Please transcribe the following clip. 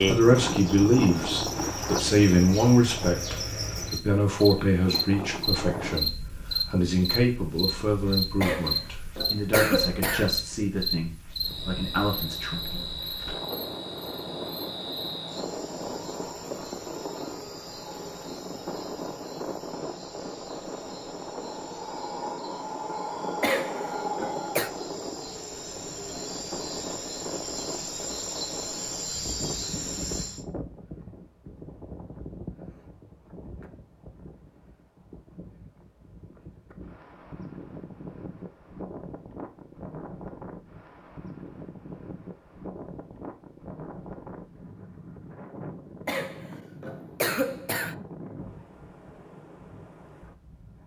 Paderewski believes that save in one respect, the pianoforte has reached perfection and is incapable of further improvement. In the darkness I could just see the thing, like an elephant's trunk.